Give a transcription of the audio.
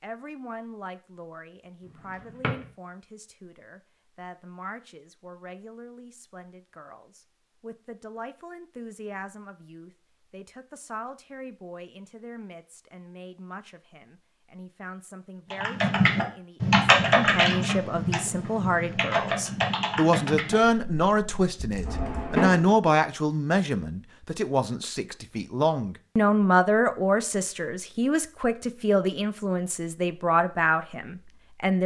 Everyone liked Laurie, and he privately informed his tutor that the Marches were regularly splendid girls. With the delightful enthusiasm of youth, they took the solitary boy into their midst and made much of him, and he found something very charming in the innocent companionship of these simple-hearted girls. There wasn't a turn nor a twist in it, and I know by actual measurement that it wasn't 60 feet long. Known mother or sisters, he was quick to feel the influences they brought about him, and